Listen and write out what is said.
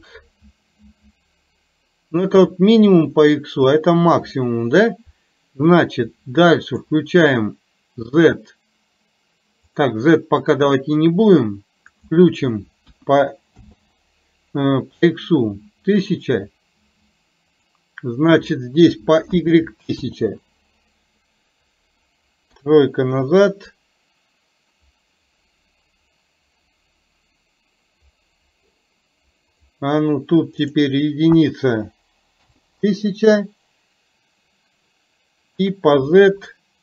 Ну, это вот минимум по x, а это максимум, да? Значит, дальше включаем z. Так, z пока давайте не будем. Включим по x 1000. Значит, здесь по y 1000. Тройка назад. А ну тут теперь единица 1000. И по z